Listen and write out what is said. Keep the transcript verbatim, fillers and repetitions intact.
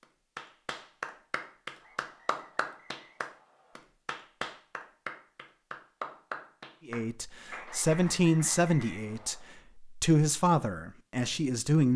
seventeen seventy-eight to his father, as she is doing